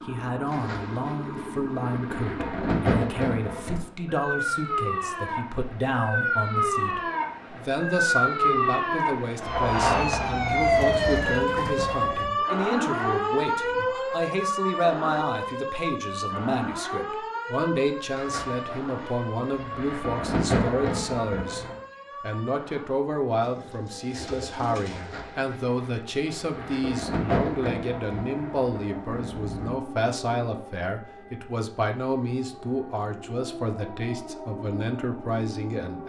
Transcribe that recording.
He had on a long fur-lined coat, and he carried a $50 suitcase that he put down on the seat. Then the son came back with the waste places, and Blue Fox returned to his hunting. In the interval of waiting, I hastily ran my eye through the pages of the manuscript. One day chance led him upon one of Blue Fox's storage cellars, and not yet overwild from ceaseless hurrying. And though the chase of these long-legged and nimble leapers was no facile affair, it was by no means too arduous for the tastes of an enterprising and